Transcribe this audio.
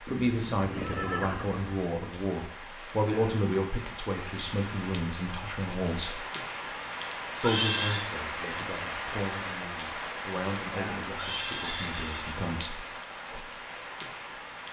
From either side we could hear the rattle and roar of war, while the automobile picked its way through smoky ruins and tottering walls. Soldiers and slaves lay together, torn and mangled, around and over the wreckage of the automobiles and guns.